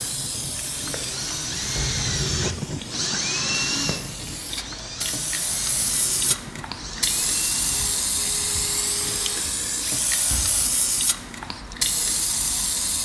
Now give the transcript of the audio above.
(no speech)